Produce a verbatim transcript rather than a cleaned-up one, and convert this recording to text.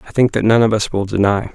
I think that none of us will deny.